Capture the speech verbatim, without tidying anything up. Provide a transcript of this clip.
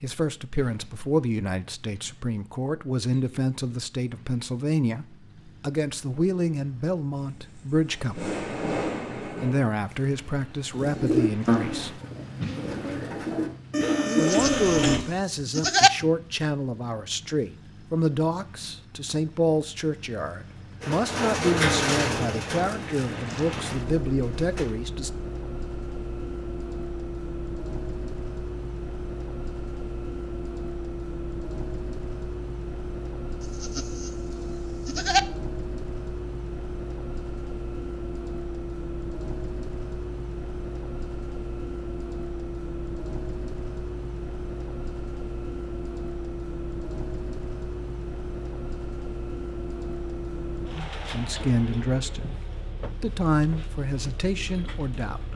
His first appearance before the United States Supreme Court was in defense of the state of Pennsylvania against the Wheeling and Belmont Bridge Company, and thereafter his practice rapidly increased. The wanderer who passes up the short channel of our street, from the docks to Saint Paul's churchyard, must not be misled by the character of the books the bibliothecaries display. and scanned and dressed him. The time for hesitation or doubt.